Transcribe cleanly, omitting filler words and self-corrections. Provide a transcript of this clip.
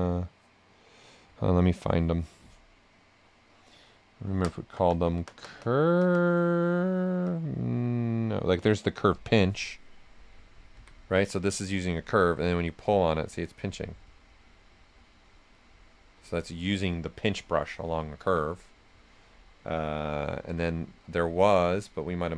Let me find them. I remember if we called them curve. No, like there's the curve pinch, right? So this is using a curve, and then when you pull on it, see, it's pinching. So that's using the pinch brush along the curve. And then there was, but we might have